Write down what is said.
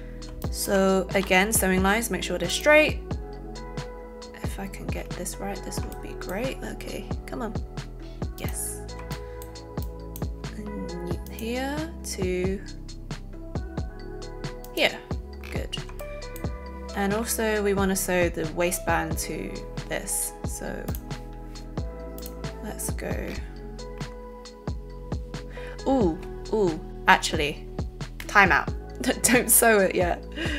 So again, sewing lines, make sure they're straight. If I can get this right, this will be great. Okay, come on. Yes. And here to here. Good. And also we want to sew the waistband to this. So let's go. Ooh, actually, time out. Don't sew it yet.